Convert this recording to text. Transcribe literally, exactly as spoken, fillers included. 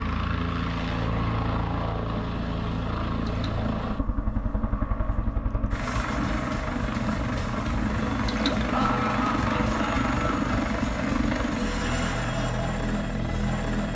(no speech)